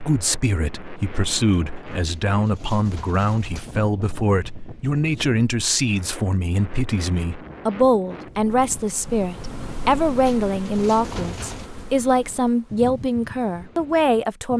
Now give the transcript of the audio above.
"Good spirit," he pursued, as down upon the ground he fell before it, "your nature intercedes for me and pities me." A bold and restless spirit, ever wrangling in law courts, is like some yelping cur, the way of torment.